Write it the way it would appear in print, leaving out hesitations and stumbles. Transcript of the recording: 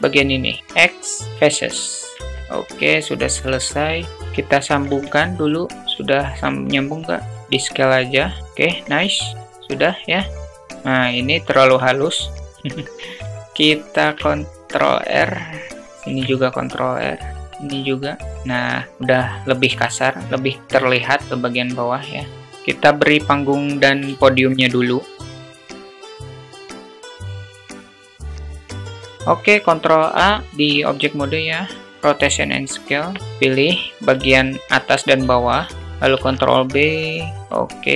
bagian ini, X faces. Oke, sudah selesai. Kita sambungkan dulu. Sudah nyambung nggak? Di scale aja. Oke, nice. Sudah ya. Nah, ini terlalu halus. Kita Ctrl R. Ini juga Ctrl R. Ini juga. Nah, udah lebih kasar, lebih terlihat ke bagian bawah ya. Kita beri panggung dan podiumnya dulu. Oke, Ctrl A di object mode ya. Rotation and scale, pilih bagian atas dan bawah, lalu Ctrl B. Oke,